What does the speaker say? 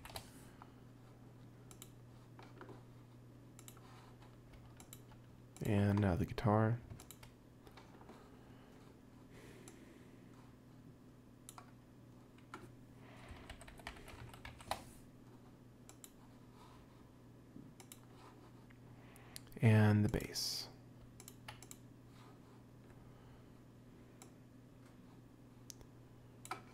And now the guitar. And the bass.